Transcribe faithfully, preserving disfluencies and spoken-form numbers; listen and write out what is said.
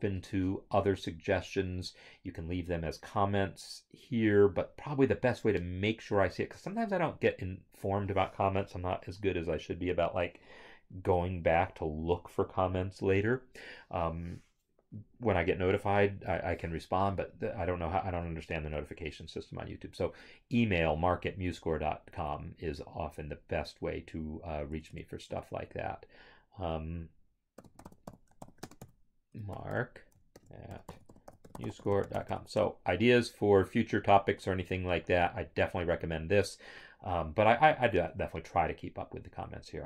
to other suggestions. You can leave them as comments here, but probably the best way to make sure I see it, because sometimes I don't get informed about comments. I'm not as good as I should be about like going back to look for comments later. Um, when I get notified, I, I can respond, but I don't know how, I don't understand the notification system on YouTube. So email mark at musescore dot com is often the best way to uh, reach me for stuff like that. Um, mark at musescore dot com. So ideas for future topics or anything like that, I definitely recommend this. Um, but I, I, I definitely try to keep up with the comments here.